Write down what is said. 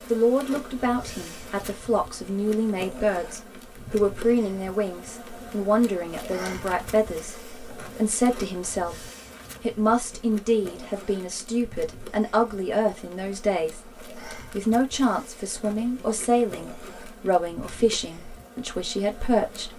The Lord looked about him at the flocks of newly made birds, who were preening their wings and wondering at their own bright feathers, and said to himself, "It must indeed have been a stupid and ugly earth in those days, with no chance for swimming or sailing, rowing or fishing, which where she had perched.